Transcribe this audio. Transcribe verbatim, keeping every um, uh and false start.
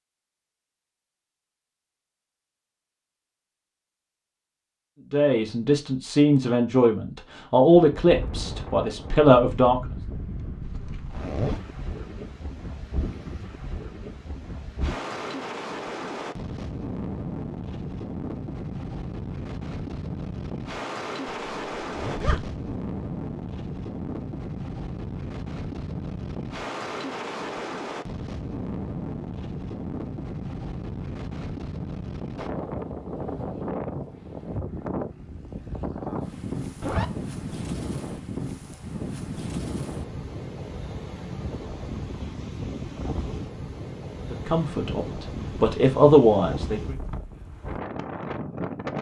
Days and distant scenes of enjoyment are all eclipsed by this pillar of darkness. Comfort of it, but if otherwise they